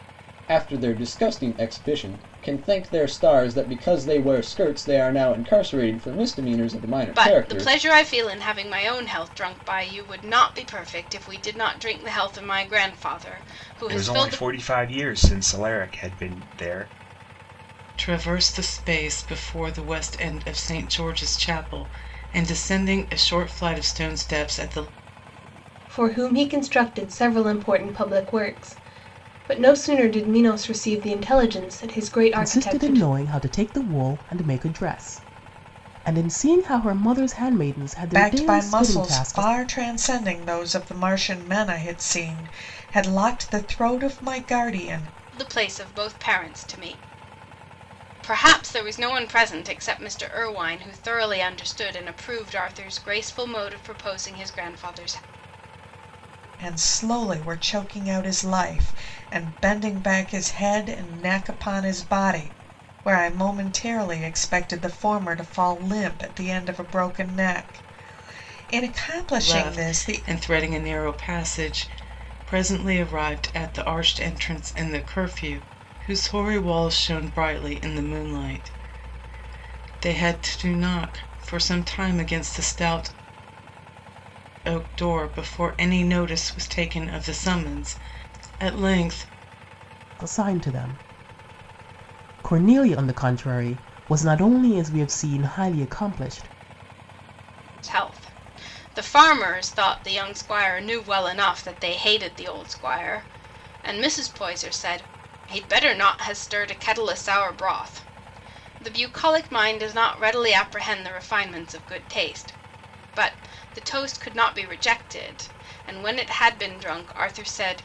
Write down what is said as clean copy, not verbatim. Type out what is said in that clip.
after their disgusting exhibition, can thank their stars that because they wear skirts they are now incarcerated for misdemeanors of a minor character. But the pleasure I feel in having my own health drunk by you would not be perfect if we did not drink the health of my grandfather, who has filled... It was only 45 years since Alaric had been there. Traverse the space before the west end of St. George's Chapel, and descending a short flight of stone steps at the... For whom he constructed several important public works. But no sooner did Minos receive the intelligence that his great architect insisted in knowing how to take the wool and make a dress, and in seeing how her mother's handmaidens had their daily spinning tasks, backed by muscles far transcending those of the Martian men I had seen, had locked the throat of my guardian, the place of both parents to me. Perhaps there was no one present except Mr. Irwine who thoroughly understood and approved Arthur's graceful mode of proposing his grandfather's, and slowly were choking out his life, and bending back his head and neck upon his body, where I momentarily expected the former to fall limp at the end of a broken neck. In accomplishing this, and threading a narrow passage, presently arrived at the arched entrance in the curfew, whose hoary walls shone brightly in the moonlight. They had to knock for some time against the stout oak door before any notice was taken of the summons. At length, assigned to them. Cornelia, on the contrary, was not only, as we have seen, highly accomplished. Health. The farmers thought the young squire knew well enough that they hated the old squire, and Mrs. Poyser said, he'd better not have stirred a kettle of sour broth. The bucolic mind does not readily apprehend the refinements of good taste, but the toast could not be rejected, and when it had been drunk, Arthur said,